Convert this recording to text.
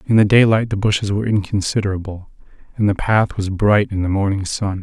In the daylight the bushes were inconsiderable, and the path was bright in the morning sun.